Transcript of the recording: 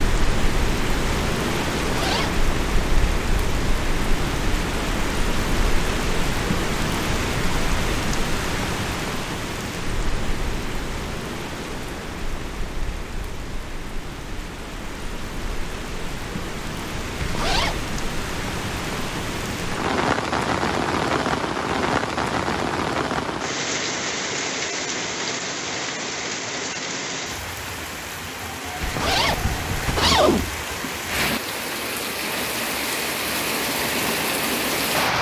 (no speech)